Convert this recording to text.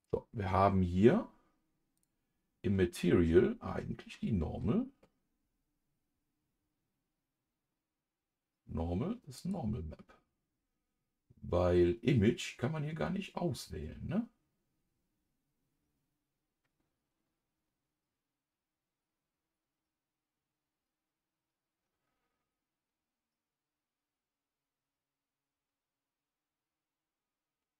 So, wir haben hier im Material eigentlich die Normal. Normal ist Normal Map. Weil Image kann man hier gar nicht auswählen, ne?